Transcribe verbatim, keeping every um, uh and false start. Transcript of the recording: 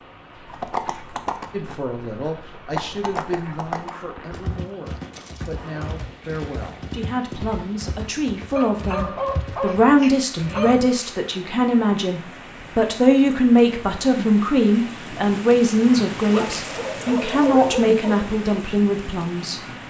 For a little, I should have been thine for evermore. But now, farewell. She had plums, a tree full of them, the roundest and reddest that you can imagine. But though you can make butter from cream, and raisins of grapes, you cannot make an apple dumpling with plums.